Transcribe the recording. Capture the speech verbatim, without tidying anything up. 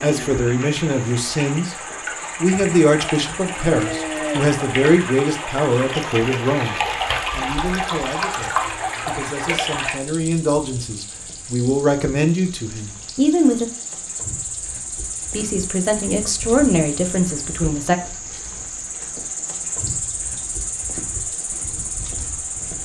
As for the remission of your sins, we have the Archbishop of Paris, who has the very greatest power at the court of Rome, and even the coadjutor, who possesses some plenary indulgences. We will recommend you to him. Even with the species presenting extraordinary differences between the sexes.